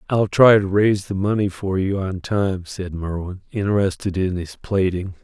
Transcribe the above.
"I'll try to raise the money for you on time," said Merwin, interested in his plating.